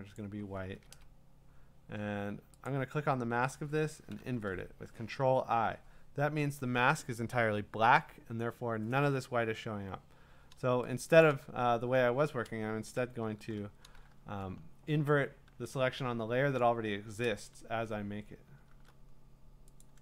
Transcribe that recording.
It's going to be white. And I'm going to click on the mask of this and invert it with Control I. That means the mask is entirely black, and therefore none of this white is showing up. So instead of the way I was working, I'm instead going to invert the selection on the layer that already exists as I make it.